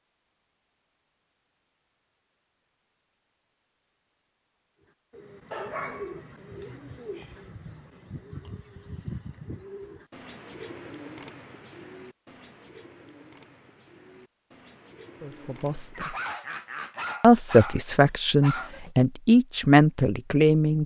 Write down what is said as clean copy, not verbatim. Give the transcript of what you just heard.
For both self-satisfaction and each mentally claiming